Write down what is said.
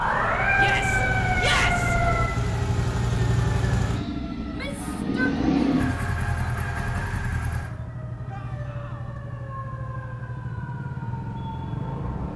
Yes! Yes!